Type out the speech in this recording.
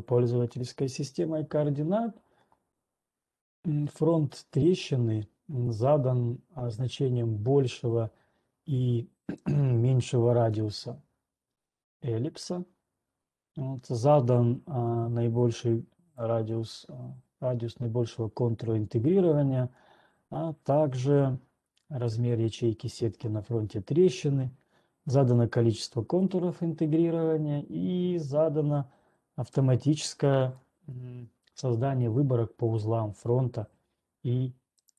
пользовательской системой координат. Фронт трещины задан значением большего и меньшего радиуса эллипса. Вот, задан наибольший радиус наибольшего контура интегрирования, а также размер ячейки сетки на фронте трещины, задано количество контуров интегрирования и задано автоматическое создание выборок по узлам фронта и